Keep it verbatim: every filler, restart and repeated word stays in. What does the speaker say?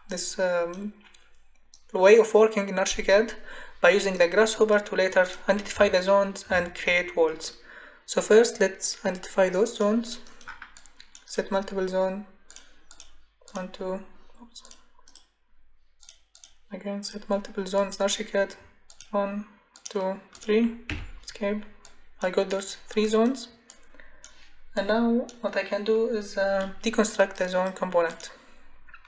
this um, way of working in Archicad by using the grasshopper to later identify the zones and create worlds. So first let's identify those zones. Set multiple zone, one, two, oops. Again set multiple zones in Archicad, one, two, three, escape. I got those three zones. And now what I can do is uh, deconstruct the zone component.